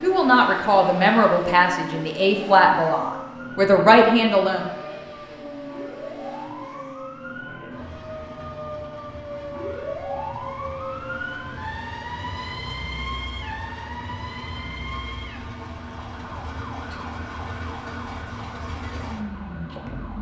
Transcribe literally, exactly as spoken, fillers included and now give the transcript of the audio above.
Who will not recall the memorable passage in the A-flat Ballade, where the right hand alone